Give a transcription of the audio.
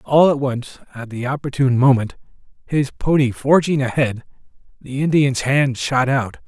All at once, at the opportune moment, his pony forging ahead, the Indian's hand shot out,